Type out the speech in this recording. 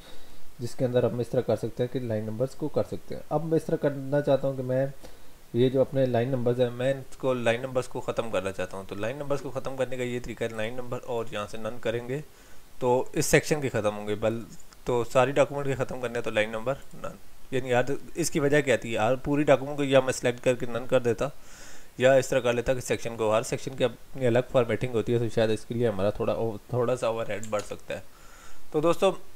जिसके अंदर हम इस तरह कर सकते हैं कि लाइन नंबर्स को कर सकते हैं। अब मैं इस तरह करना चाहता हूँ कि मैं ये जो अपने लाइन नंबर्स हैं, मैं इसको लाइन नंबर्स को ख़त्म करना चाहता हूँ। तो लाइन नंबर्स को ख़त्म करने का ये तरीका है, लाइन नंबर और यहाँ से नन करेंगे तो इस सेक्शन के ख़त्म होंगे, तो सारी डॉक्यूमेंट के ख़त्म करने तो लाइन नंबर नन। यानी यार इसकी वजह क्या थी यार, पूरी डॉक्यूमेंट को या मैं सिलेक्ट करके नन कर देता या इस तरह कर लेता कि सेक्शन को, हर सेक्शन की अपनी अलग फॉर्मेटिंग होती है, तो शायद इसके लिए हमारा थोड़ा सा ओवरहेड बढ़ सकता है। तो दोस्तों